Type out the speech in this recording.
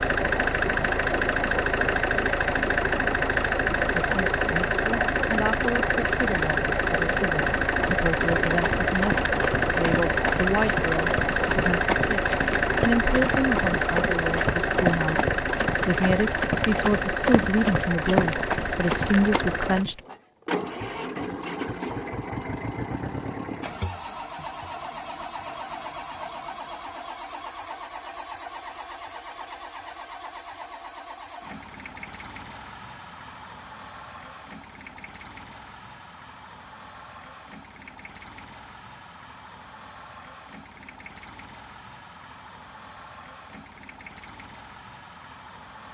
Sim, andar por freedom wall with your scissors, supposed to represent cutting yesterday, labeled the white arrow to prevent mistakes, and impaled him upon the outer walls of the schoolhouse. Looking at it, he saw it was still bleeding from the blow, but his fingers were clenched.